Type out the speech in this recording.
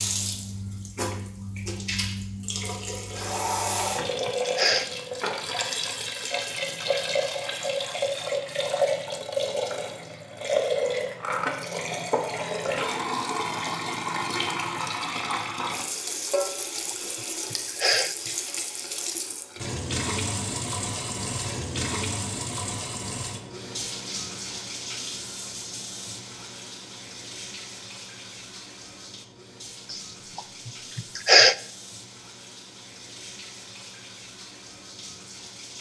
(no speech)